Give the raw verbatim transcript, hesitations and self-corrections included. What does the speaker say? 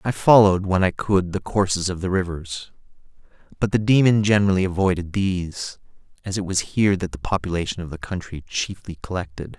I followed when I could the courses of the rivers, but the demon generally avoided these, as it was here that the population of the country chiefly collected.